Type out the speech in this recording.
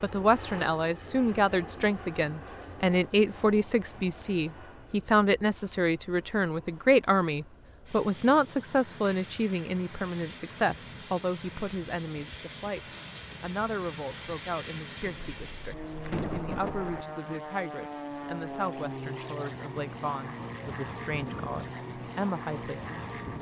But the Western allies soon gathered strength again, and in 846 B.C. he found it necessary to return with a great army, but was not successful in achieving any permanent success, although he put his enemies to flight. Another revolt broke out in the Kirkhi district, between the upper reaches of the Tigris and the southwestern shores of Lake Van, with the strange gods and the high places.